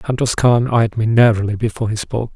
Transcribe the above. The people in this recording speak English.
Hunter-Scan eyed me narrowly before he spoke.